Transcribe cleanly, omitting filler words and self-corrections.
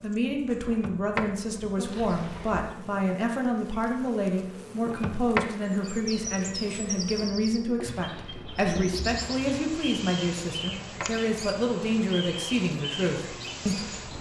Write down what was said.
The meeting between the brother and sister was warm, but, by an effort on the part of the lady, more composed than her previous agitation had given reason to expect. As respectfully as you please, my dear sister. There is but little danger of exceeding the truth.